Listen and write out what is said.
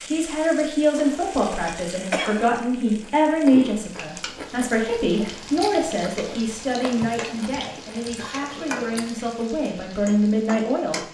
He's head over heels in football practice and has forgotten he ever knew Jessica. As for Hippie, Nora says that he's studying night and day, and that he's actually wearing himself away by burning the midnight oil.